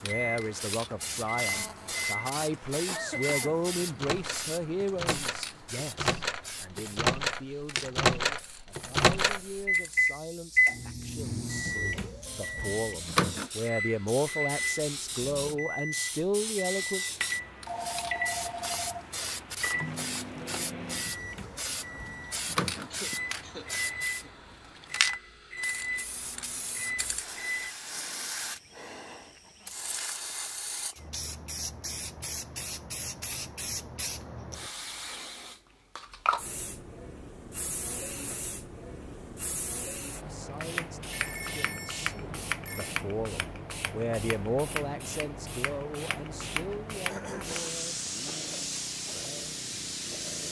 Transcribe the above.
Where is the Rock of Triumph? The high place where Rome embraced her heroes. Yes, and in yon field below, 1,000 years of silence actually sleep. The Forum, where the immortal accents glow, and still the eloquent... where the immortal accents glow, and still the eloquent